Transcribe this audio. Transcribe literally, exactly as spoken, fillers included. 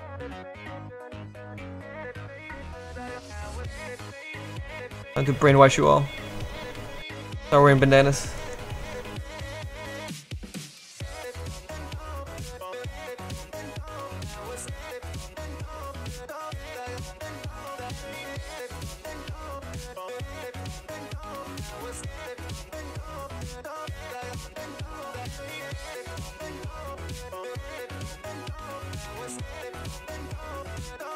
I could brainwash you all. Start wearing bandanas.